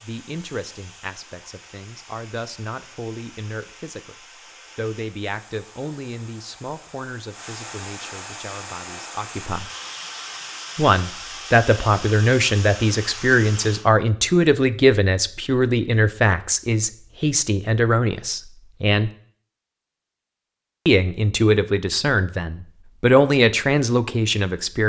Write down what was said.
The interesting aspects of things are thus not wholly inert physically, though they be active only in these small corners of physical nature which our bodies occupy. 1. That the popular notion that these experiences are intuitively given as purely inner facts is hasty and erroneous, and being intuitively discerned then, but only a translocation of experience